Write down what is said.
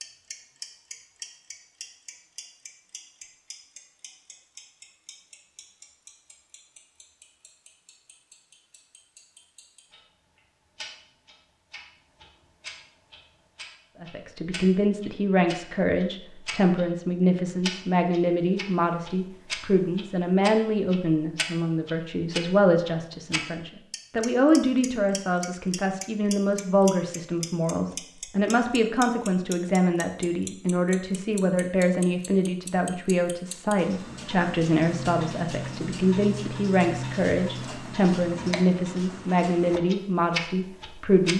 Ethics, to be convinced that he ranks courage, temperance, magnificence, magnanimity, modesty, prudence, and a manly openness among the virtues, as well as justice and friendship. That we owe a duty to ourselves is confessed even in the most vulgar system of morals, and it must be of consequence to examine that duty in order to see whether it bears any affinity to that which we owe to society. Chapters in Aristotle's Ethics, to be convinced that he ranks courage, temperance, magnificence, magnanimity, modesty, prudence,